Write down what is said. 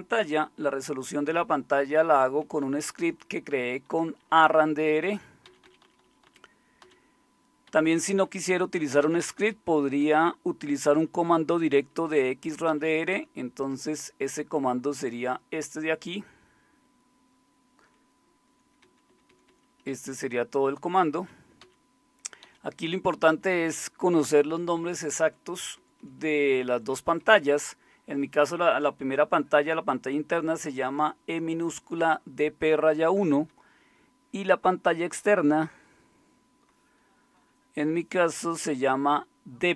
La resolución de la pantalla la hago con un script que creé con ARrandR. También, si no quisiera utilizar un script, podría utilizar un comando directo de XRandR. Entonces ese comando sería este de aquí. Este sería todo el comando. Aquí lo importante es conocer los nombres exactos de las dos pantallas. En mi caso la primera pantalla, la pantalla interna, se llama E minúscula DP_1 y la pantalla externa en mi caso se llama DP.